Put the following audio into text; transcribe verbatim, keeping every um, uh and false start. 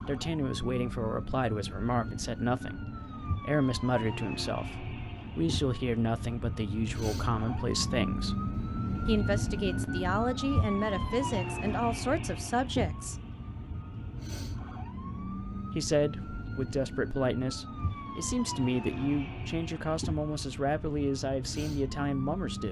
D'Artagnan was waiting for a reply to his remark and said nothing. Aramis muttered to himself, "We shall hear nothing but the usual commonplace things." He investigates theology and metaphysics and all sorts of subjects, he said, with desperate politeness. "It seems to me that you change your costume almost as rapidly as I have seen the Italian mummers do."